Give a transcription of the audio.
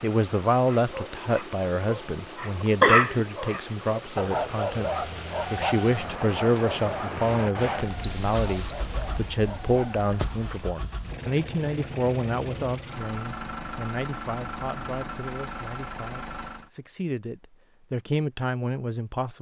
It was the vial left at the hut by her husband, when he had begged her to take some drops of its contents, if she wished to preserve herself from falling a victim to the malady which had pulled down Winterbourne. In 1894, when out without rain, when 95, hot, dry, pitiless, 95, succeeded it, there came a time when it was impossible